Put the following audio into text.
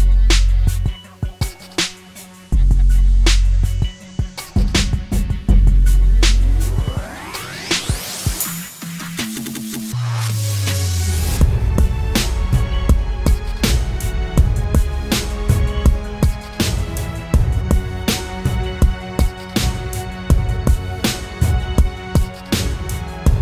(no speech)